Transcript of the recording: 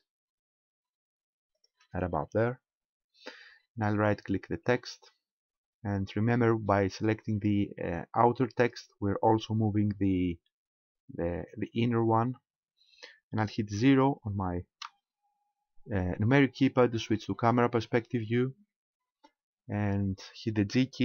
at about there. And I'll right click the text, and remember, by selecting the outer text, we're also moving the inner one. And I'll hit 0 on my numeric keypad to switch to camera perspective view, and hit the G key